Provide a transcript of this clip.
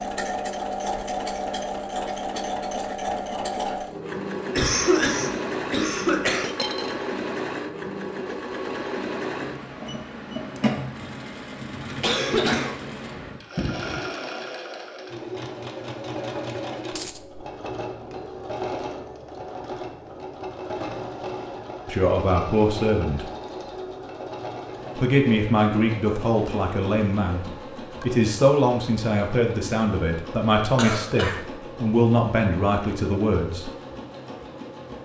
Of our poor servant. Forgive me if my Greek doth halt like a lame man. It is so long since I have heard the sound of it that my tongue is stiff and will not bend rightly to the words.